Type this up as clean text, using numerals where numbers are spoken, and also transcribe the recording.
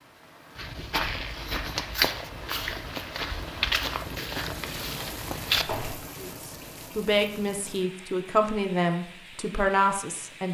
who begged Miss Heath to accompany them to Parnassus and